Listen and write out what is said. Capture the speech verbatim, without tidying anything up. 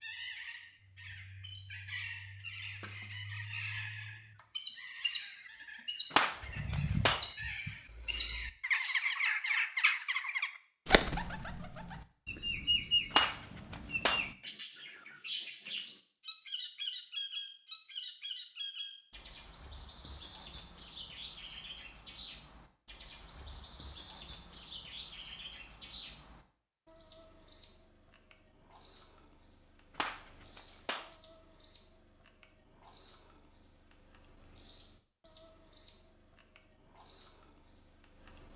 (no speech)